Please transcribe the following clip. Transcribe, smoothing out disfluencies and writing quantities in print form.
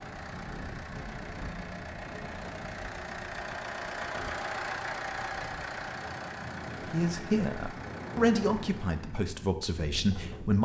He is here. Already occupied the post of observation when